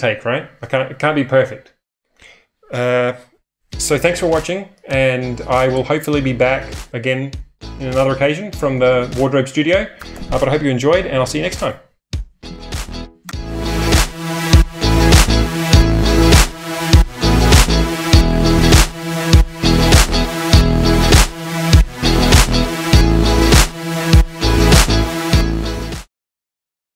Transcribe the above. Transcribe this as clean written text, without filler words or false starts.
take, right? It can't be perfect. So thanks for watching, and I will hopefully be back again in another occasion from the wardrobe studio. But I hope you enjoyed, and I'll see you next time.